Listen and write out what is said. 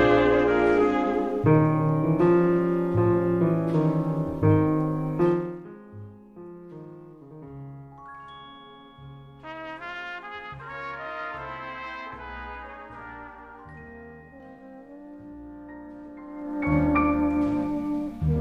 (no speech)